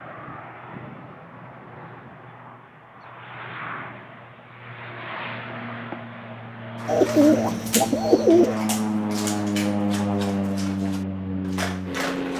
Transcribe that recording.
(no speech)